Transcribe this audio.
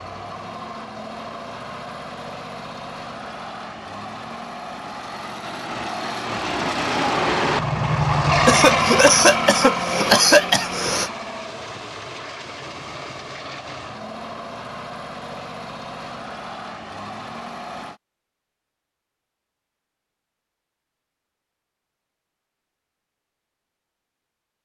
(no speech)